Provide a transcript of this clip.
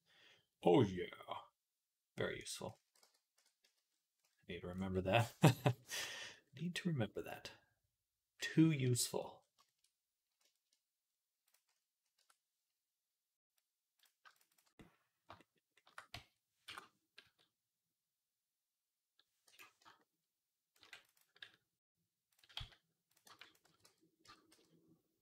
Oh yeah, very useful. I need to remember that. Need to remember that. Too useful.